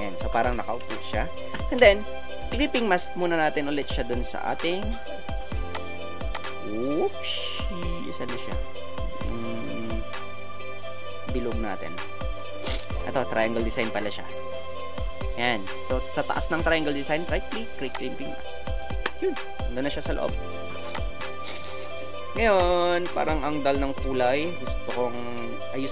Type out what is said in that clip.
Ayan, so parang nakaupo siya. And then, clipping mask muna natin ulit siya dun sa ating isa na siya. Bilog natin. Ito, triangle design pala siya. Ayan. So, sa taas ng triangle design, right click, clipping mask. Yun. Nandun na siya sa loob. Ngayon, parang ang dal ng kulay. Gusto kong